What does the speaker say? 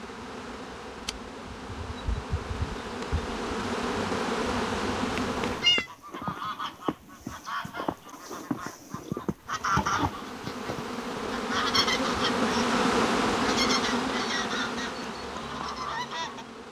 (no speech)